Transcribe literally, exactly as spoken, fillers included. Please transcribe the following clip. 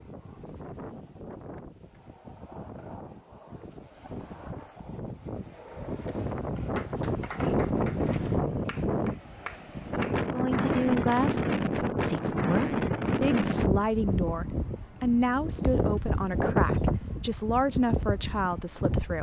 Going to do in Glasgow? Seek for work? The big sliding door, and now stood open on a crack, just large enough for a child to slip through.